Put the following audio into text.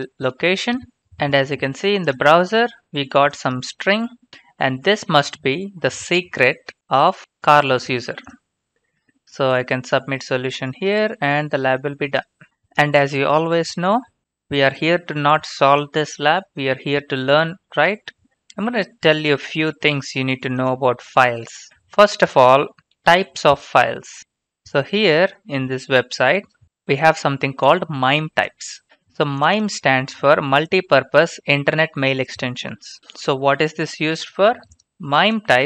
location, and as you can see in the browser we got some string, and this must be the secret of Carlos user. So I can submit solution here and the lab will be done. And as you always know, we are here to not solve this lab, we are here to learn, right? I'm going to tell you a few things you need to know about files. First of all, types of files. So here in this website we have something called MIME types. So MIME stands for multi-purpose internet mail extensions. So what is this used for? MIME type